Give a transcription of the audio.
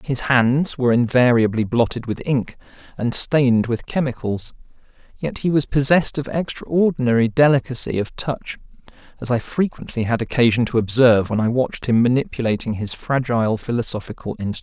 His hands were invariably blotted with ink and stained with chemicals, yet he was possessed of extraordinary delicacy of touch, as I frequently had occasion to observe when I watched him manipulating his fragile philosophical instrument.